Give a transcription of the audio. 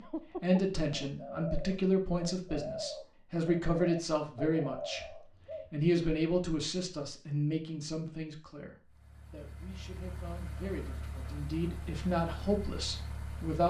and attention on particular points of business has recovered itself very much, and he has been able to assist us in making some things clear that we should have found very difficult indeed, if not hopeless, without